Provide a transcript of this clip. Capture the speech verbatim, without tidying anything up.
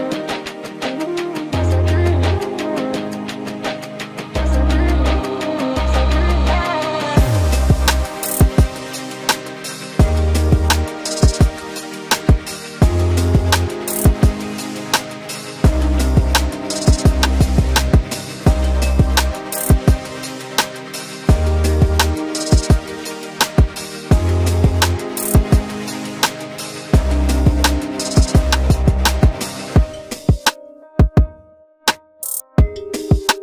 (no speech)